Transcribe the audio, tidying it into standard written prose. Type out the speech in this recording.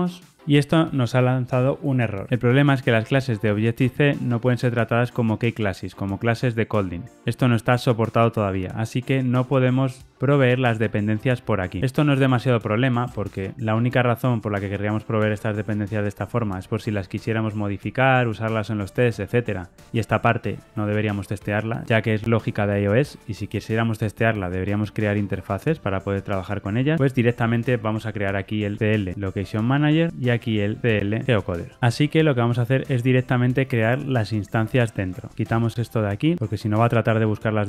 y esto nos ha lanzado un error. El problema es que las clases de Objective-C no pueden ser tratadas como key-classes, como clases de Kotlin. Esto no está soportado todavía, así que no podemos proveer las dependencias por aquí. Esto no es demasiado problema porque la única razón por la que querríamos proveer estas dependencias de esta forma es por si las quisiéramos modificar, usarlas en los tests, etc. Y esta parte no deberíamos testearla, ya que es lógica de iOS, y si quisiéramos testearla deberíamos crear interfaces para poder trabajar con ellas. Pues directamente vamos a crear aquí el CL Location Manager y aquí el CL Geocoder. Así que lo que vamos a hacer es directamente crear las instancias dentro. Quitamos esto de aquí porque si no va a tratar de buscar las